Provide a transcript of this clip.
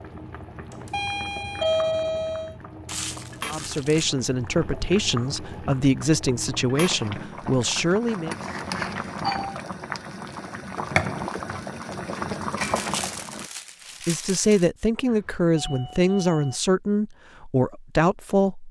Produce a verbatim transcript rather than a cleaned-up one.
Observations and interpretations of the existing situation will surely make... is to say that thinking occurs when things are uncertain or doubtful